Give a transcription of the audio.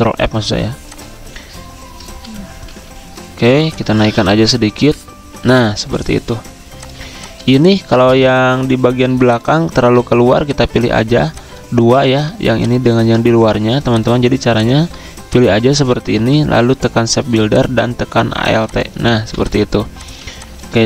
Ctrl F maksud saya. Oke, kita naikkan aja sedikit. Nah, seperti itu. Ini kalau yang di bagian belakang terlalu keluar, kita pilih aja 2 ya, yang ini dengan yang di luarnya teman-teman. Jadi caranya pilih aja seperti ini, lalu tekan Shape Builder dan tekan Alt. Nah, seperti itu. Oke,